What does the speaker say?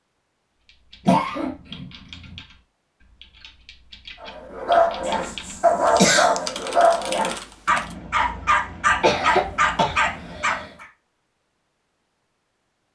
(no speech)